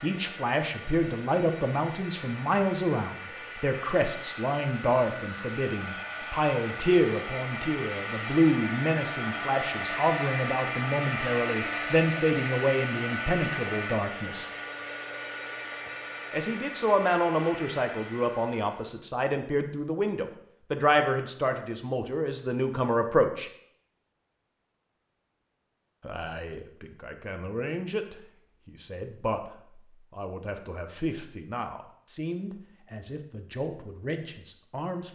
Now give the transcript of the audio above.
Each flash appeared to light up the mountains from miles around, their crests lying dark and forbidding, piled tier upon tier, the blue, menacing flashes hovering about them momentarily, then fading away in the impenetrable darkness. As he did so, a man on a motorcycle drew up on the opposite side and peered through the window. The driver had started his motor as the newcomer approached. "I think I can arrange it," he said, "but I would have to have 50 now." Seemed as if the jolt would wrench his arms